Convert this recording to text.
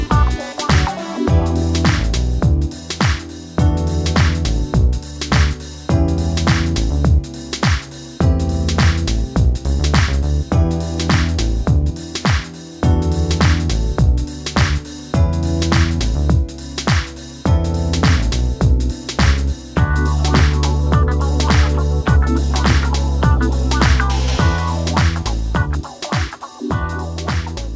(no speech)